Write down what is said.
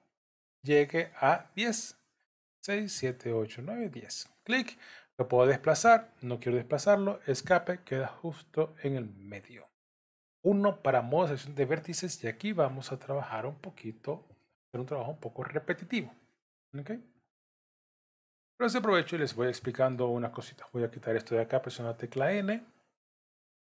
llegue a 10. 6, 7, 8, 9, 10. Clic. Lo puedo desplazar. No quiero desplazarlo. Escape. Queda justo en el medio. 1 para modo de selección de vértices. Y aquí vamos a trabajar un poquito. Hacer un trabajo un poco repetitivo. ¿Ok? Pero aprovecho y les voy explicando una cosita. Voy a quitar esto de acá. Presiono la tecla N.